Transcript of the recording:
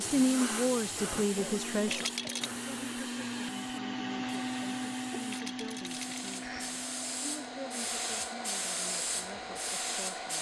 Justinian's wars depleted his treasure.